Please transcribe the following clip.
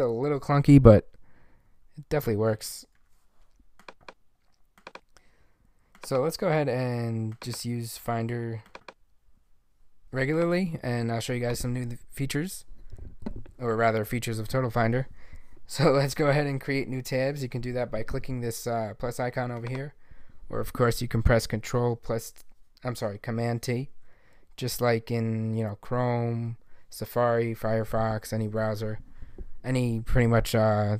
a little clunky, but it definitely works. So let's go ahead and just use Finder regularly, and I'll show you guys some new features, or rather features of Total Finder. So let's go ahead and create new tabs. You can do that by clicking this plus icon over here, or of course you can press Command T, just like in Chrome, Safari, Firefox, any browser, any pretty much